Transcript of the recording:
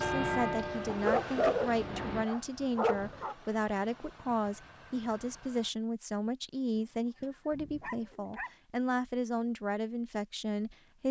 Jackson said that he did not think it right to run into danger without adequate cause, he held his position with so much ease that he could afford to be playful and laugh at his own dread of infection.